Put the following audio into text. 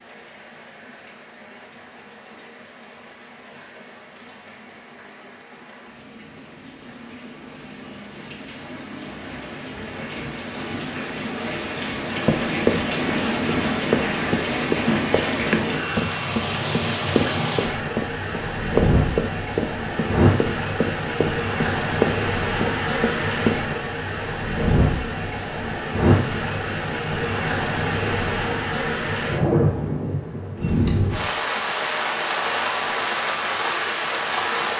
(no speech)